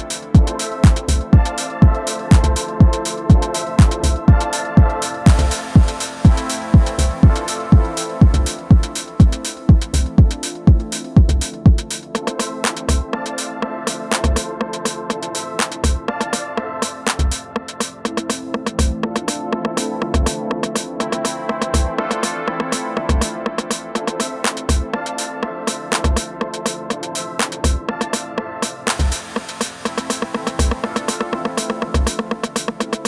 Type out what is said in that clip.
(no speech)